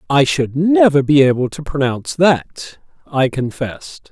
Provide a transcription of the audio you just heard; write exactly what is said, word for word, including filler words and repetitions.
I should never be able to pronounce that, I confessed.